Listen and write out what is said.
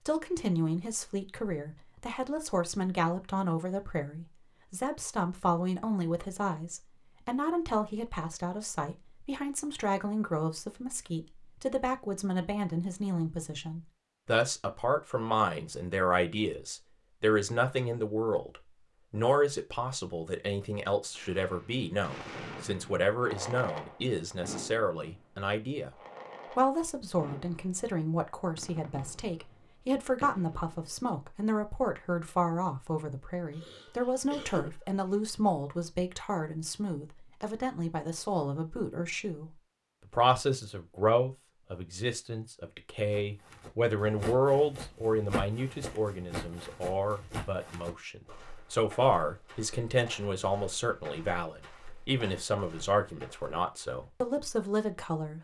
Still continuing his fleet career, the headless horseman galloped on over the prairie, Zeb Stump following only with his eyes, and not until he had passed out of sight behind some straggling groves of mesquite did the backwoodsman abandon his kneeling position. Thus, apart from minds and their ideas, there is nothing in the world, nor is it possible that anything else should ever be known, since whatever is known is necessarily an idea. While thus absorbed in considering what course he had best take, he had forgotten the puff of smoke and the report heard far off over the prairie. There was no turf, and the loose mold was baked hard and smooth, evidently by the sole of a boot or shoe. The processes of growth, of existence, of decay, whether in worlds or in the minutest organisms, are but motion. So far, his contention was almost certainly valid, even if some of his arguments were not so. The lips of livid color,